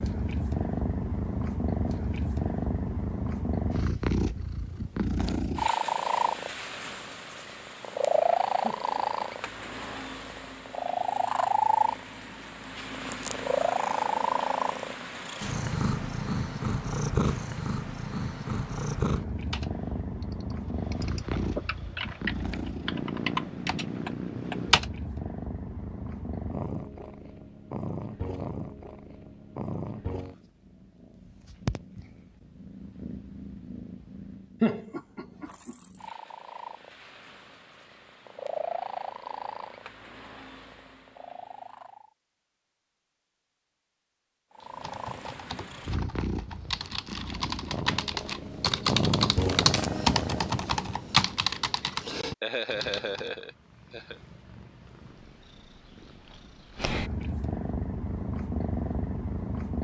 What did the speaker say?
(no speech)